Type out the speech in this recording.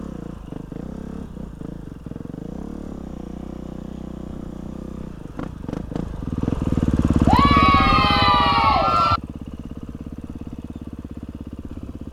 (no speech)